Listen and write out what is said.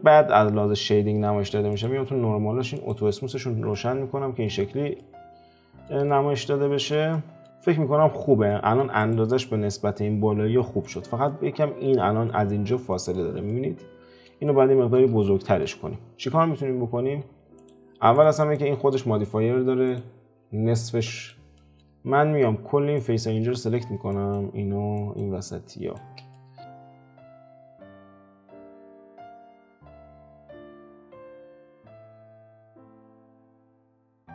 بعد از لحاظ شیدینگ نمایش داده میشه. میام تو نورمالش این اتو اسموثشون روشن میکنم که این شکلی نمایش داده بشه. فکر میکنم خوبه. الان اندازش به نسبت این بالایی خوب شد. فقط یکم این الان از اینجا فاصله داره، میبینید؟ اینو باید این مقداری بزرگترش کنیم. چیکار میتونیم بکنیم؟ اول از همه که این خودش مودیفایر داره، نصفش من میام کل این فیس اینجا رو سلکت میکنم، اینو این وسطیا